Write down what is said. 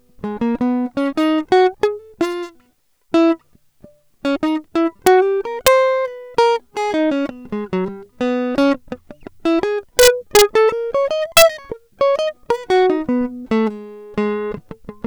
(no speech)